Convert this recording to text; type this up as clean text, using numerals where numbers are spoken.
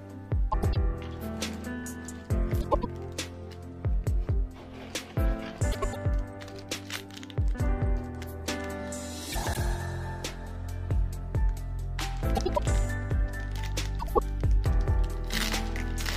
(no speech)